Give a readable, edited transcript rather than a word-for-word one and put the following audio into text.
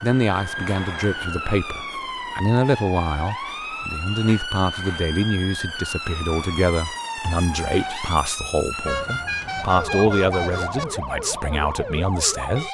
Then the ice began to drip through the paper, and in a little while, the underneath part of the Daily News had disappeared altogether, and undraped past the hall porter, past all the other residents who might spring out at me on the stairs.